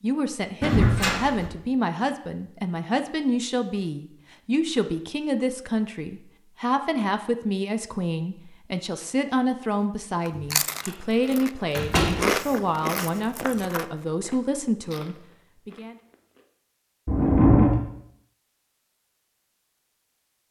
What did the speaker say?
You were sent hither from heaven to be my husband, and my husband you shall be. You shall be king of this country, half and half with me as queen, and shall sit on a throne beside me." He played, and after a while, one after another of those who listened to him began